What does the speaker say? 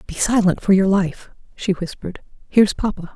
"Be silent for your life," she whispered. "Here's Papa."